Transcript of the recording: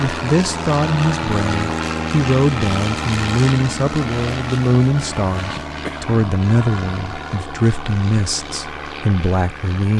With this thought in his brain, he rode down from the luminous upper world of the moon and stars toward the netherworld of drifting mists and black ravines.